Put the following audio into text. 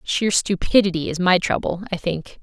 Sheer stupidity is my trouble, I think.